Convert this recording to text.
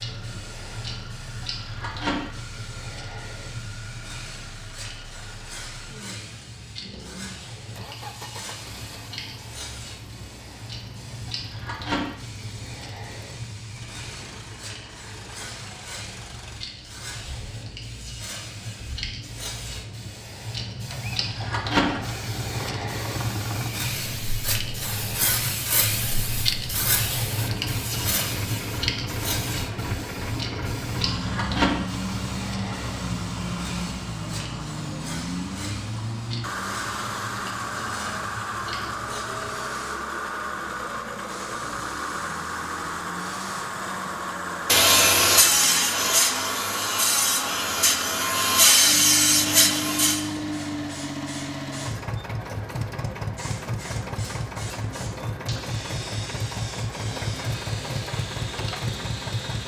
(no speech)